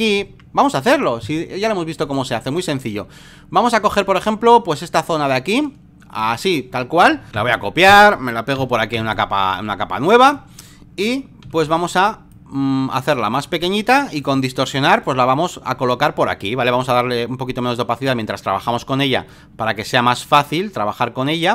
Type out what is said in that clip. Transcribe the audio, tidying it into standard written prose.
Y vamos a hacerlo, si ya lo hemos visto cómo se hace, muy sencillo. Vamos a coger, por ejemplo, pues esta zona de aquí, así, tal cual. La voy a copiar, me la pego por aquí en una capa nueva. Y pues vamos a hacerla más pequeñita y con distorsionar pues la vamos a colocar por aquí, ¿vale? Vamos a darle un poquito menos de opacidad mientras trabajamos con ella para que sea más fácil trabajar con ella.